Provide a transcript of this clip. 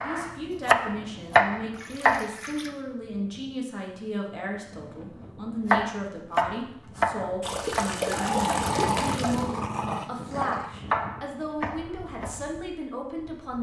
These few definitions will make clear the singularly ingenious idea of Aristotle on the nature of the body, soul, and a flash, as though a window had suddenly been opened upon